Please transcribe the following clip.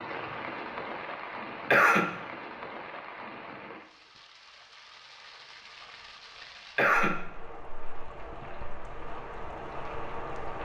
(no speech)